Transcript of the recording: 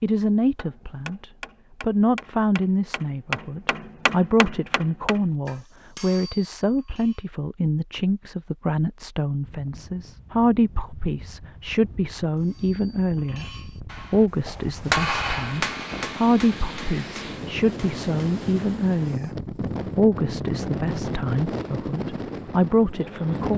It is a native plant, but not found in this neighbourhood. I brought it from Cornwall, where it is so plentiful in the chinks of the granite stone fences. Hardy poppies should be sown even earlier. August is the best time. Hardy poppies should be sown even earlier. August is the best time. I brought it from Cornwall.